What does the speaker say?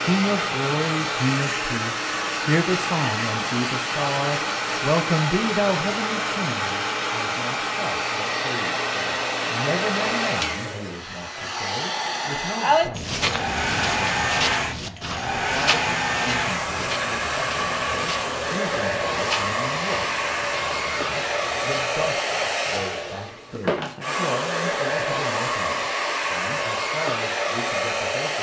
King of glory, King of truth, hear the song and see the star. Welcome be thou heavenly King, as not felt or praised. Never met a man who is not to say, with no Alex!